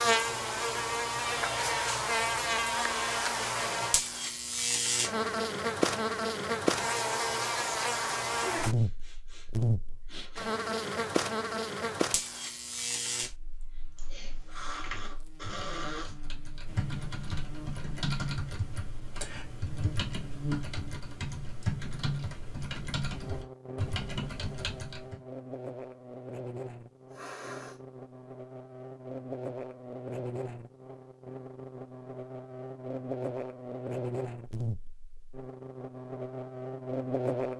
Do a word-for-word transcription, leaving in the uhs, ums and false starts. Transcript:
(no speech)